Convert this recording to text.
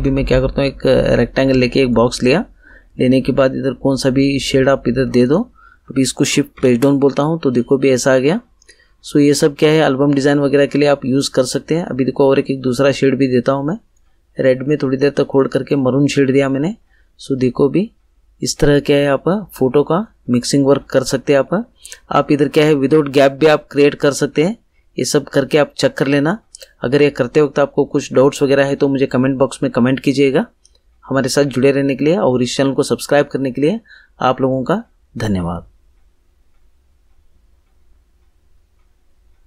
अभी मैं क्या करता हूँ, एक रेक्टेंगल लेके एक बॉक्स लेने के बाद इधर कौन सा भी शेड आप इधर दे दो। अभी इसको शिफ्ट पेज डाउन बोलता हूँ तो देखो भी ऐसा आ गया। सो ये सब क्या है, एल्बम डिज़ाइन वगैरह के लिए आप यूज़ कर सकते हैं। अभी देखो और एक दूसरा शेड भी देता हूँ मैं, रेड में थोड़ी देर तक होल्ड करके मरून शेड दिया मैंने। सो देखो भी इस तरह क्या है, आप फोटो का मिक्सिंग वर्क कर सकते हैं। आप इधर क्या है, विदाउट गैप भी आप क्रिएट कर सकते हैं। ये सब करके आप चेक कर लेना। अगर ये करते वक्त आपको कुछ डाउट्स वगैरह है तो मुझे कमेंट बॉक्स में कमेंट कीजिएगा। हमारे साथ जुड़े रहने के लिए और इस चैनल को सब्सक्राइब करने के लिए आप लोगों का धन्यवाद।